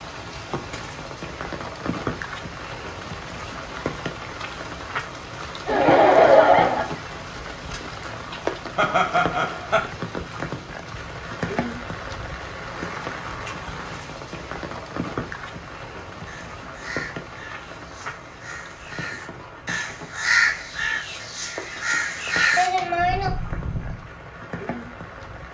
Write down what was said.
Hermano.